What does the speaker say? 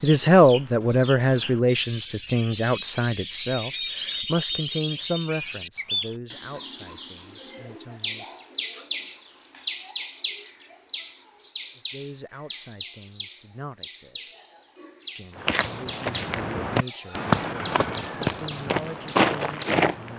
It is held that whatever has relations to things outside itself must contain some reference to those outside things in its own nature. If those outside things did not exist, relations to nature between knowledge of things